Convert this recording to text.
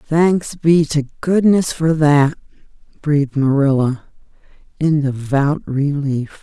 "Thanks be to goodness for that," breathed Marilla in devout relief.